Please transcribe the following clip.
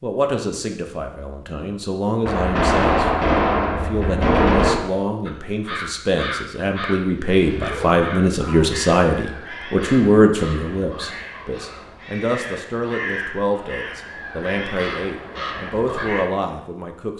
Well, what does it signify, Valentine, so long as I am satisfied? I feel that even this long and painful suspense is amply repaid by 5 minutes of your society, or 2 words from your lips. And thus the sterlet lived 12 days, the lamprey 8, and both were alive when my cook